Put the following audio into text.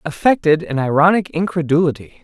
affected an ironic incredulity.